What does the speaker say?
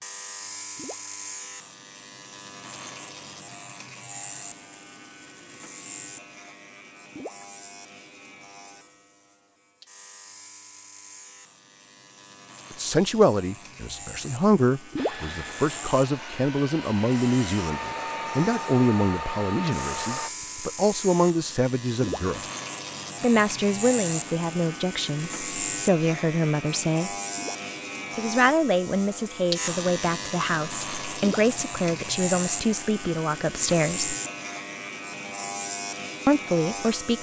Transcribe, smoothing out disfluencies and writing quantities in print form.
Sensuality, and especially hunger, was the first cause of cannibalism among the New Zealanders, and not only among the Polynesian races, but also among the savages of Europe. "The master is willing if we have no objections," Sylvia heard her mother say. It was rather late when Mrs. Hayes was away back to the house, and Grace declared that she was almost too sleepy to walk upstairs. Mournfully, or speak